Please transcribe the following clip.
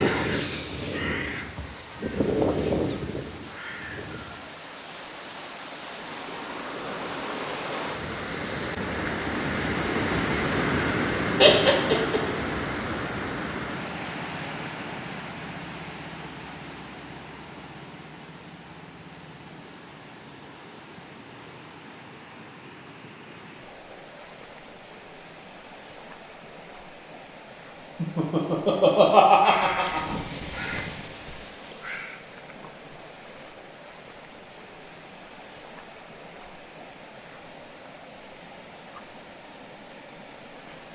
(no speech)